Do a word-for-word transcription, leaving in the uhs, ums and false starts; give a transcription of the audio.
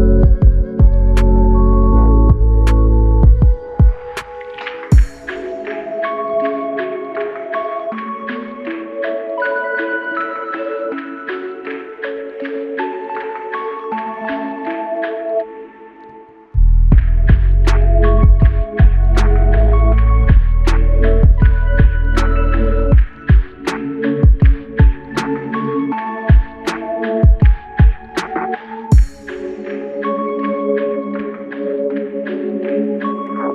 (no speech)